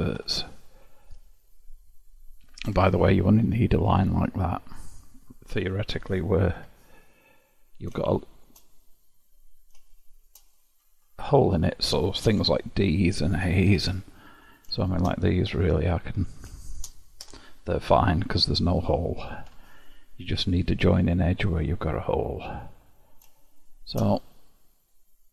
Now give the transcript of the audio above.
And by the way, you only need a line like that, theoretically, where you've got a hole in it, so things like D's and A's and something like these, really, they're fine because there's no hole. You just need to join an edge where you've got a hole. So